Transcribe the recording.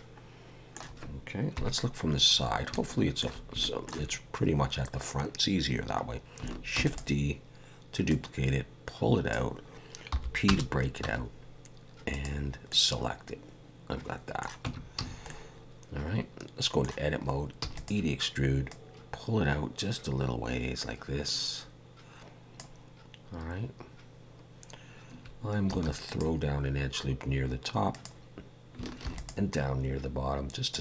Okay, let's look from the side. Hopefully it's pretty much at the front. It's easier that way. Shift D to duplicate it, pull it out, P to break it out, and select it. I've got that. All right, let's go into edit mode, E to extrude, pull it out just a little ways like this. All right, I'm going to throw down an edge loop near the top and down near the bottom just to